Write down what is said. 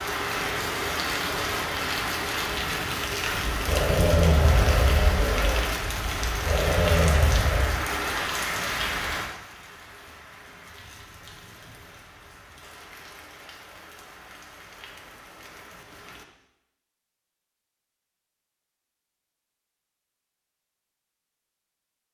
(no speech)